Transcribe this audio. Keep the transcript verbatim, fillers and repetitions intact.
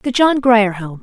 The John Grier Home.